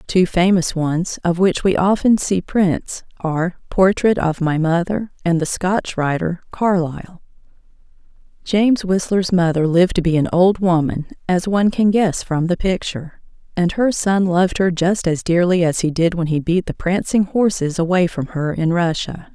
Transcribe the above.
Two famous ones, of which we often see prints, are Portrait of My Mother and the Scotch writer Carlyle. James Whistler's mother lived to be an old woman, as one can guess from the picture, and her son loved her just as dearly as he did when he beat the prancing horses away from her in Russia.